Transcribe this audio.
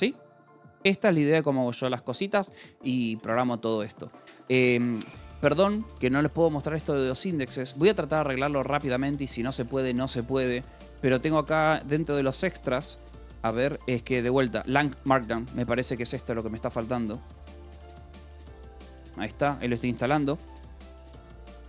¿sí? Esta es la idea de cómo hago yo las cositas y programo todo esto. Perdón que no les puedo mostrar esto de los índices. Voy a tratar de arreglarlo rápidamente y si no se puede, no se puede. Pero tengo acá dentro de los extras, a ver, es que de vuelta, Lang Markdown, me parece que es esto lo que me está faltando. Ahí está, ahí lo estoy instalando.